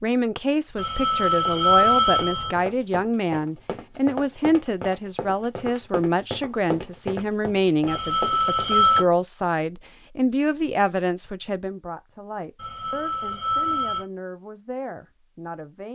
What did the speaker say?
Raymond Case was pictured as a loyal but misguided young man, and it was hinted that his relatives were much chagrined to see him remaining at the accused girl's side, in view of the evidence which had been brought to light. Nerve and spinning of a nerve was there, not a vein